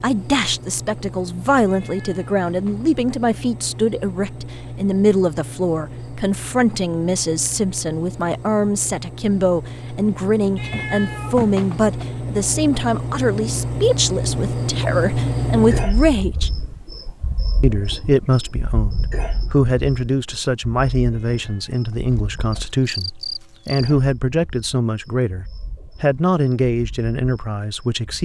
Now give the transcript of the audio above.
I dashed the spectacles violently to the ground and, leaping to my feet, stood erect in the middle of the floor, confronting Mrs. Simpson with my arms set akimbo and grinning and foaming, but at the same time utterly speechless with terror and with rage. Leaders, it must be owned, who had introduced such mighty innovations into the English Constitution, and who had projected so much greater, had not engaged in an enterprise which exceeded